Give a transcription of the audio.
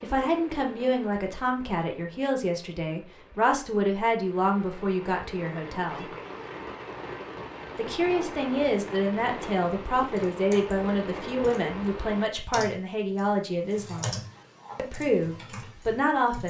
If I hadn't come mewing like a tomcat at your heels yesterday, Rasta would have had you long before you got to your hotel. The curious thing is that in that tale the Prophet is aided by one of the few women who play much part in the hagiology of Islam. It proved, but not often,